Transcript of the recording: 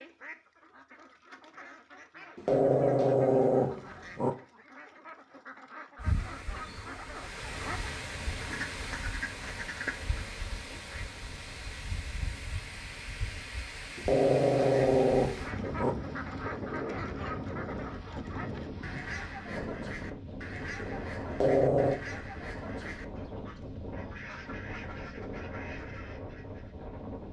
(no speech)